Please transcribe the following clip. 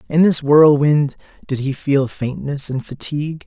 In this whirlwind, did he feel faintness and fatigue?